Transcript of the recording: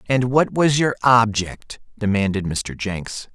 And what was your object?" demanded Mr. Jenks.